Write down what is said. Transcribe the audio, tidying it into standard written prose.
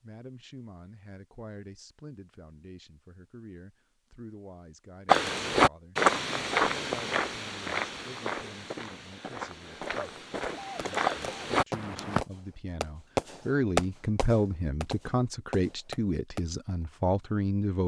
Madame Schumann had acquired a splendid foundation for her career through the wise guidance of her father. Of the piano early compelled him to consecrate to it his unfaltering devotion.